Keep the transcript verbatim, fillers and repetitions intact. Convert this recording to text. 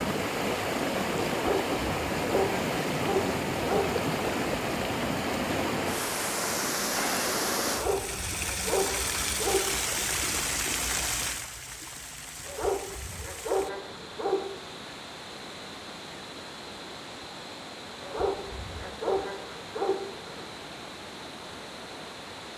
(no speech)